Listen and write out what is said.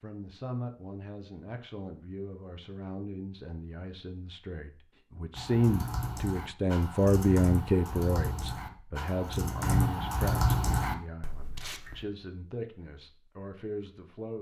From the summit, one has an excellent view of our surroundings and the ice in the strait, which seemed to extend far beyond Cape Royds, but had some ominous cracks in the island, inches in thickness, or fears the flow